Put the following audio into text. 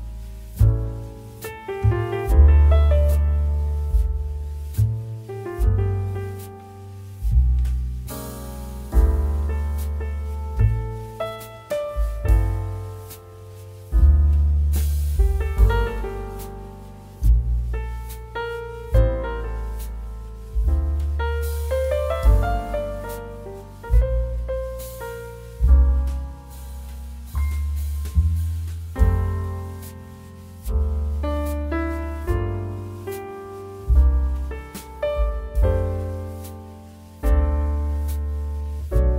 (no speech)